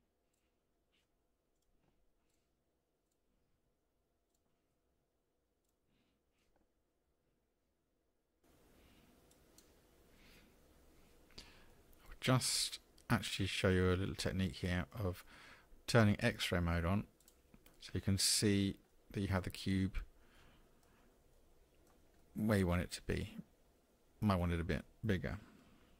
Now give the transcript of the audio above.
I'll just actually show you a little technique here of turning X-ray mode on, so you can see that you have the cube where you want it to be. Might want it a bit bigger.